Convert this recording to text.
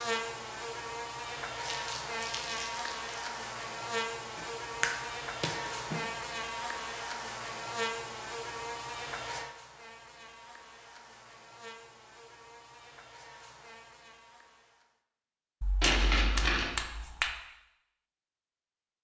(no speech)